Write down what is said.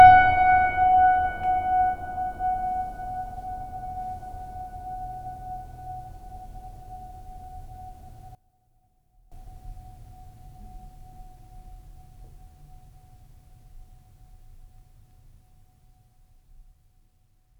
(no speech)